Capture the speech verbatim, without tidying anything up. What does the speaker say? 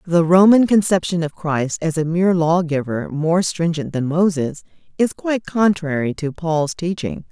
The Roman conception of Christ as a mere lawgiver more stringent than Moses is quite contrary to Paul's teaching.